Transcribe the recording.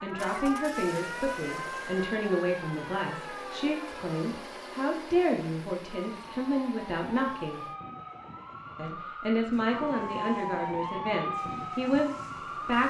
and dropping her fingers quickly and turning away from the glass, she exclaimed, "How dare you, Hortense, come in without knocking?" And as Michael and the undergardeners advanced, he went back